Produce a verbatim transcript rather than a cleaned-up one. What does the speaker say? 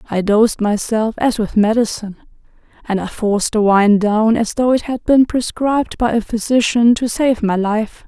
I dosed myself as with medicine, and I forced the wine down as though it had been prescribed by a physician to save my life.